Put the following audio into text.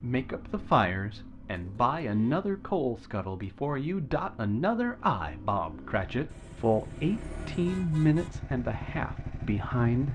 Make up the fires and buy another coal scuttle before you dot another I, Bob Cratchit. Full 18 minutes and a half behind